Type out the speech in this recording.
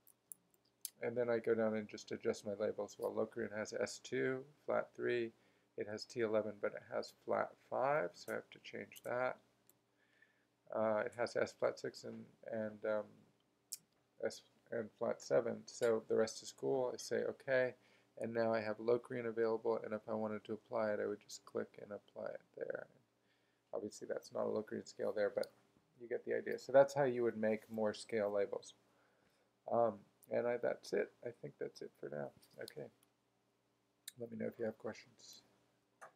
And then I go down and just adjust my labels. Well, Lokeren has S2, flat 3. It has T11, but it has flat 5, so I have to change that. It has S flat 6 and S and flat 7, so the rest is cool. I say OK, and now I have Lokeren available, and if I wanted to apply it, I would just click and apply it there. Obviously, that's not a Lokeren scale there, but you get the idea. So that's how you would make more scale labels. And that's it. I think that's it for now. Okay. Let me know if you have questions.